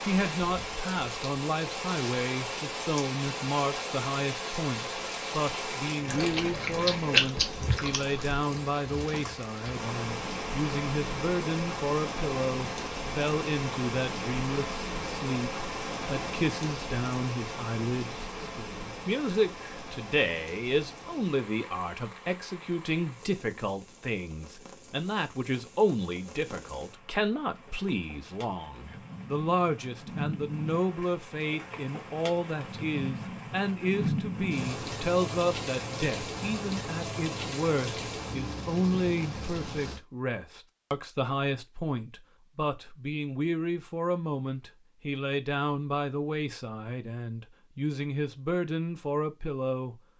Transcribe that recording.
He had not passed on life's highway the stone that marks the highest point, but, being wearied for a moment, he lay down by the wayside, and, using his burden for a pillow, fell into that dreamless sleep that kisses down his eyelids still. Music today is only the art of executing difficult things, and that which is only difficult cannot please long. The largest and the nobler faith in all that is and is to be tells us that death, even at its worst, is only perfect rest. Marks the highest point, but, being weary for a moment, he lay down by the wayside, and, using his burden for a pillow,